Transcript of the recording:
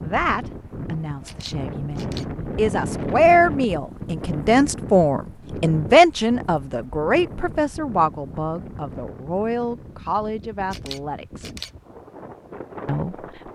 That, announced the Shaggy Man, is a square meal in condensed form. Invention of the great Professor Wogglebug of the Royal College of Athletics.